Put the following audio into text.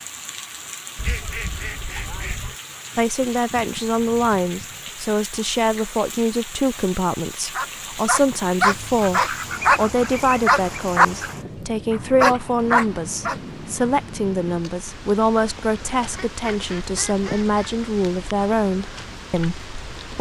placing their ventures on the lines so as to share the fortunes of 2 compartments, or sometimes of 4, or they divided their coins, taking 3 or 4 numbers, selecting the numbers with almost grotesque attention to some imagined rule of their own.